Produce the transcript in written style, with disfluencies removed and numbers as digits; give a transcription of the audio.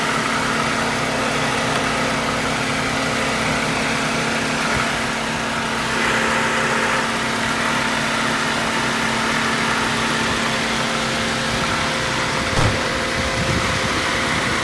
(no speech)